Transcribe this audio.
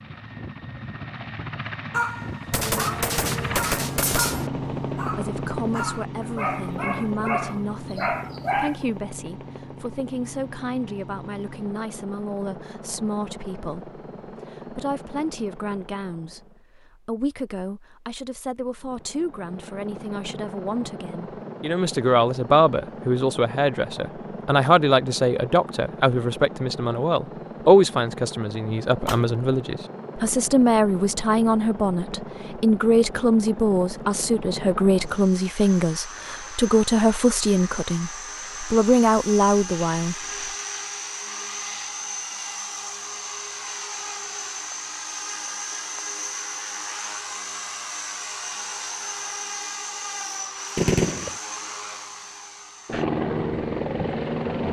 As if commerce were everything and humanity nothing. Thank you, Bessie, for thinking so kindly about my looking nice among all the smart people. But I've plenty of grand gowns. A week ago, I should have said they were far too grand for anything I should ever want again. You know Mr. Goral is a barber, who is also a hairdresser, and I hardly like to say a doctor, out of respect to Mr. Manuel. Always finds customers in these upper Amazon villages. Her sister Mary was tying on her bonnet, in great clumsy bows as suited her great clumsy fingers, to go to her fustian cutting, blubbering out loud the while.